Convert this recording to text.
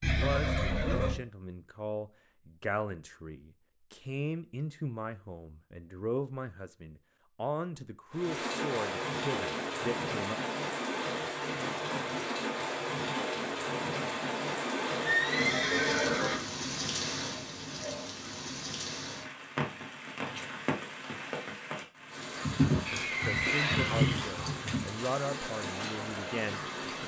but a gentleman called Gallantry came into my home and drove my husband on to the cruel sword that came to our show and wrought our pardon when we began